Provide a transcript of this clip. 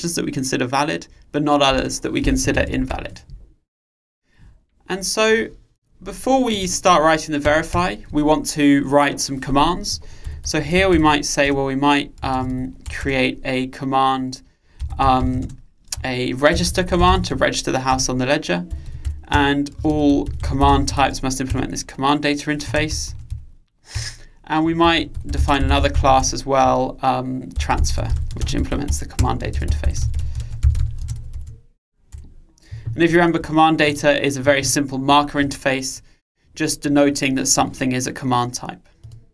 that we consider valid, but not others that we consider invalid. And so before we start writing the verify, we want to write some commands. So here we might say, well, we might create a command, a register command to register the house on the ledger. And all command types must implement this command data interface. And we might define another class as well, transfer, which implements the command data interface. And if you remember, command data is a very simple marker interface, just denoting that something is a command type.